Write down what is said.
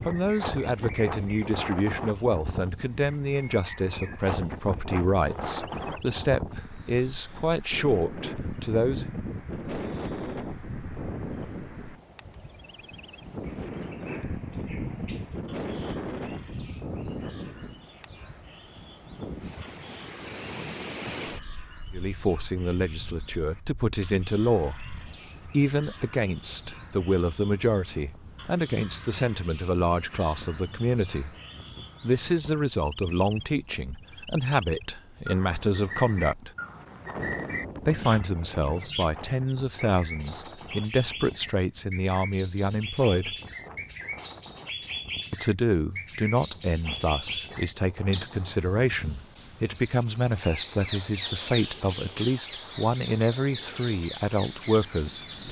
From those who advocate a new distribution of wealth and condemn the injustice of present property rights, the step is quite short. To those forcing the legislature to put it into law, even against the will of the majority and against the sentiment of a large class of the community. This is the result of long teaching and habit in matters of conduct. They find themselves by tens of thousands in desperate straits in the army of the unemployed. To do not end thus is taken into consideration. It becomes manifest that it is the fate of at least 1 in every 3 adult workers